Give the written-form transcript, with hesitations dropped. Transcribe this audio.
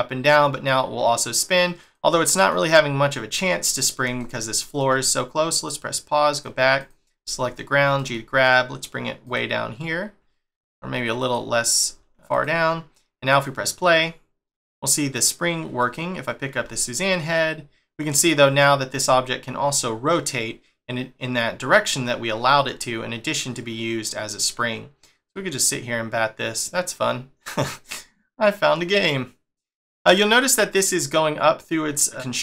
up and down, but now it will also spin. Although it's not really having much of a chance to spring because this floor is so close. Let's press pause, go back, select the ground, G to grab. Let's bring it way down here, or maybe a little less far down. And now if we press play, we'll see the spring working. If I pick up the Suzanne head, we can see though now that this object can also rotate in that direction that we allowed it to, in addition to be used as a spring. So we could just sit here and bat this. That's fun. I found a game. You'll notice that this is going up through its